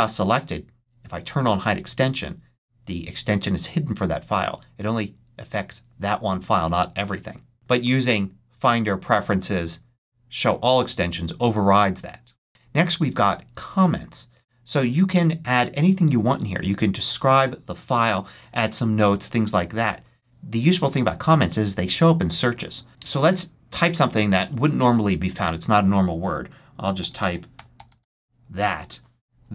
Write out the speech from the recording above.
selected, if I turn on hide extension, the extension is hidden for that file. It only affects that one file, not everything. But using Finder Preferences Show All Extensions overrides that. Next we've got comments. So you can add anything you want in here. You can describe the file, add some notes, things like that. The useful thing about comments is they show up in searches. So let's type something that wouldn't normally be found. It's not a normal word. I'll just type that.